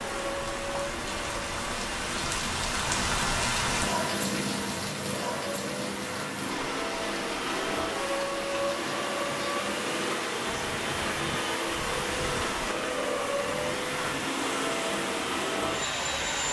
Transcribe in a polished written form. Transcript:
(no speech)